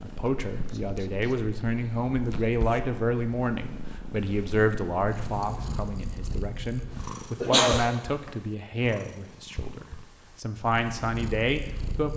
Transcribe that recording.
A poacher, the other day, was returning home in the grey light of early morning, when he observed a large fox coming in his direction, with what the man took to be a hare over his shoulder. Some fine sunny day,